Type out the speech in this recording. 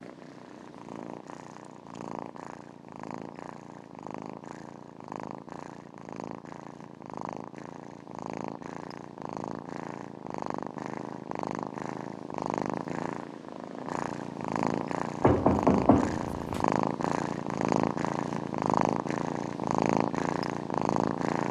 (no speech)